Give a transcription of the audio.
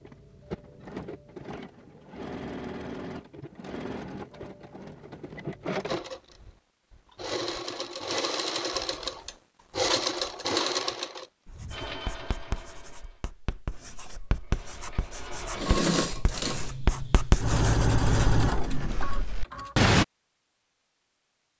(no speech)